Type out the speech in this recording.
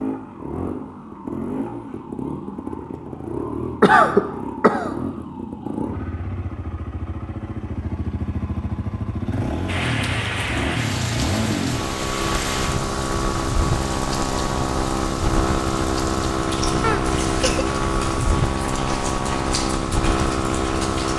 (no speech)